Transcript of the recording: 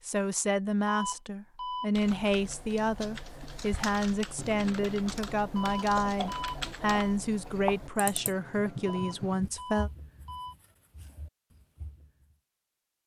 So said the master, and in haste the other, his hands extended and took up my guide, hands whose great pressure Hercules once felt.